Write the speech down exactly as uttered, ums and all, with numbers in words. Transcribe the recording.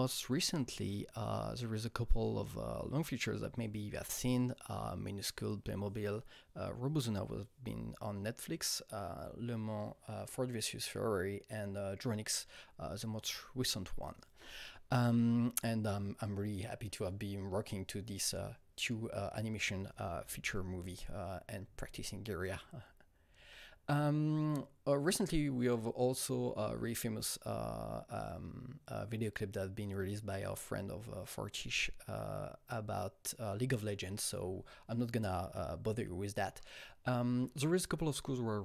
Most recently, uh, there is a couple of uh, long features that maybe you have seen. Uh, Minuscule, Playmobil, uh, Robozuna was been on Netflix, uh, Le Mans, uh, Ford versus Ferrari, and uh, Dronix, uh, the most recent one. Um, and um, I'm really happy to have been working to this uh, two uh, animation uh, feature movie uh, and practicing area. Um, uh, recently, we have also a really famous uh, um, uh, video clip that has been released by a friend of uh, Fortiche uh, about uh, League of Legends, so I'm not gonna uh, bother you with that. Um, there is a couple of schools where